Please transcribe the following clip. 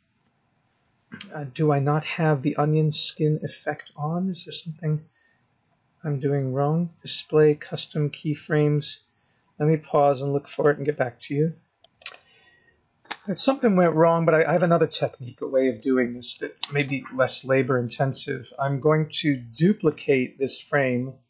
Do I not have the onion skin effect on? Is there something I'm doing wrong? Display custom keyframes. Let me pause and look for it and get back to you. Something went wrong, but I have another technique, a way of doing this that may be less labor intensive. I'm going to duplicate this frame